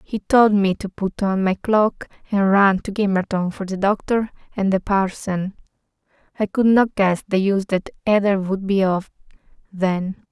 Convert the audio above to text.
He told me to put on my cloak and run to Gimmerton for the doctor and the parson. I could not guess the use that either would be of then.